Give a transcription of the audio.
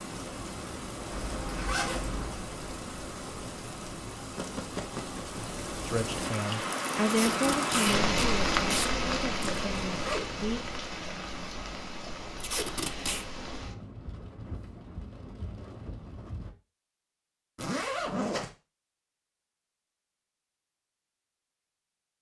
Stretched can. I therefore determined to